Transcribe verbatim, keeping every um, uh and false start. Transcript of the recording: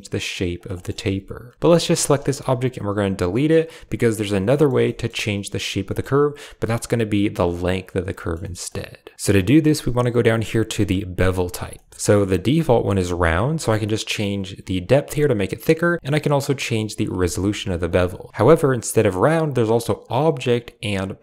the shape of the taper. But let's just select this object and we're going to delete it because there's another way to change the shape of the curve, but that's going to be the length of the curve instead. So to do this, we want to go down here to the bevel type. So the default one is round, so I can just change the depth here to make it thicker, and I can also change the resolution of the bevel. However, instead of round, there's also object and